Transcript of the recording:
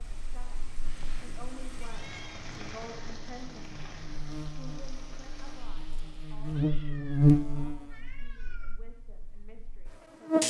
and only one to go contentedly, who will abide all wisdom and mystery.